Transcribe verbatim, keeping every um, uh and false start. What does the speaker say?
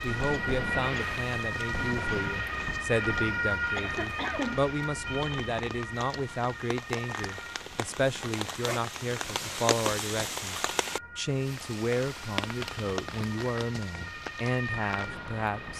We hope we have found a plan that may do for you, said the big duck gravely. But we must warn you that it is not without great danger, especially if you are not careful to follow our directions. Chain to wear upon your coat when you are a man, and have, perhaps,